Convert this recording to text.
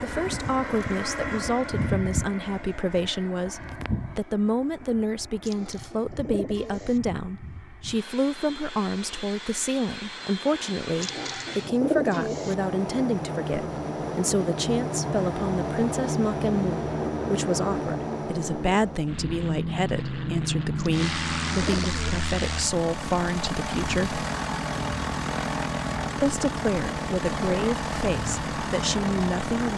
The first awkwardness that resulted from this unhappy privation was that the moment the nurse began to float the baby up and down, she flew from her arms toward the ceiling. Unfortunately, the king forgot without intending to forget, and so the chance fell upon the Princess Makemmu, which was awkward. "It is a bad thing to be lightheaded," answered the queen, looking with prophetic soul far into the future. Thus declared with a grave face that she knew nothing of